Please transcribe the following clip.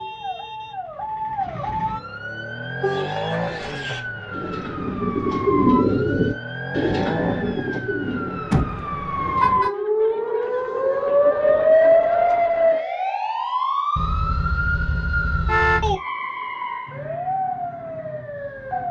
(no speech)